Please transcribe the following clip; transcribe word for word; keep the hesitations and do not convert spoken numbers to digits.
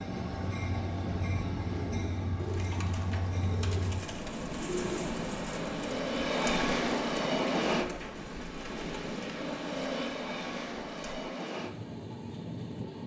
(no speech)